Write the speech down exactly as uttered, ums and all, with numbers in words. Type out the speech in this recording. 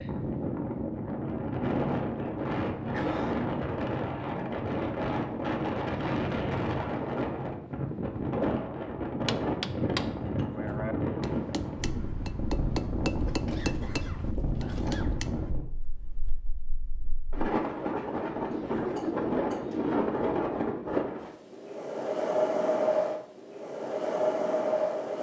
(no speech)